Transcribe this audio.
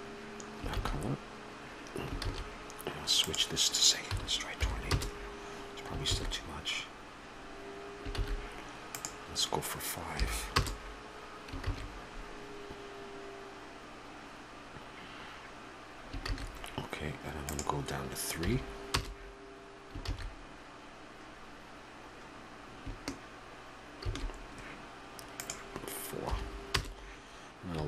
that color. I'll switch this to, say, Strike 20. It's probably still too much. Let's go for 5. Okay, and I'm going to go down to 3.